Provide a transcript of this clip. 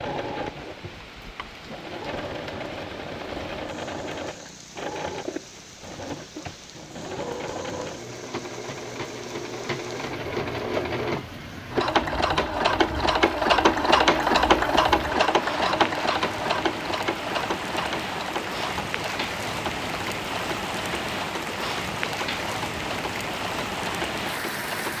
(no speech)